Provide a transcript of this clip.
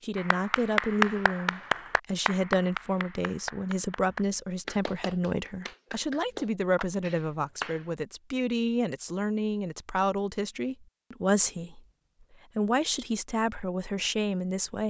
She did not get up and leave the room, as she had done in former days when his abruptness or his temper had annoyed her. "I should like to be the representative of Oxford, with its beauty and its learning and its proud old history." What was he? And why should he stab her with her shame in this way?